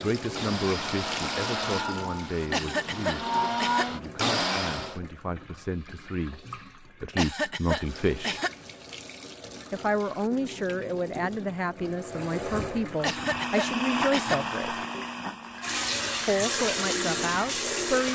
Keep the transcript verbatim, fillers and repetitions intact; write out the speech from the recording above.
Greatest number of fish we ever caught in one day was three. And you can't add twenty-five percent to three. At least, not in fish. If I were only sure it would add to the happiness of my poor people, I should rejoice over it. Pull so it might drop out, hurry